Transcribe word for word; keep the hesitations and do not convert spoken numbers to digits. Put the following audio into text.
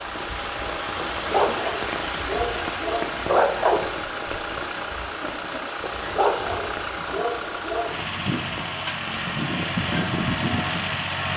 (no speech)